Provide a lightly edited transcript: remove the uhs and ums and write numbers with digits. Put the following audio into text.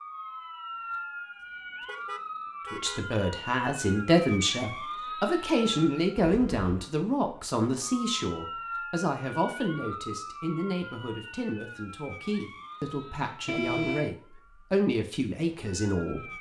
which the bird has in Devonshire, of occasionally going down to the rocks on the seashore, as I have often noticed in the neighbourhood of Teignmouth and Torquay, a little patch of young rape, only a few acres in all,